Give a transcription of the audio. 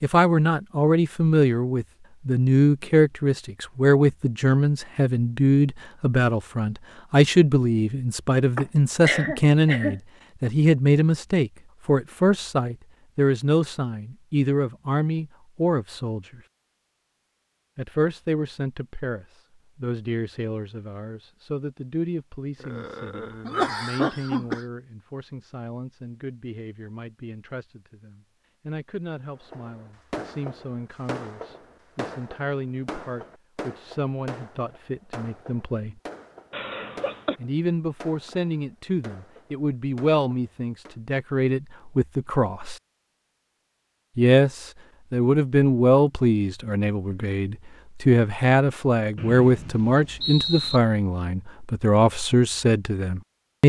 If I were not already familiar with the new characteristics wherewith the Germans have endued a battlefront, I should believe, in spite of the incessant cannonade, that he had made a mistake, for at first sight there is no sign either of army or of soldiers. At first they were sent to Paris, those dear sailors of ours, so that the duty of policing the city, of maintaining order, enforcing silence and good behavior might be entrusted to them. And I could not help smiling. It seemed so incongruous, this entirely new part which someone had thought fit to make them play. And even before sending it to them, it would be well, methinks, to decorate it with the cross. Yes, they would have been well pleased, our naval brigade, to have had a flag wherewith to march into the firing line, but their officers said to them,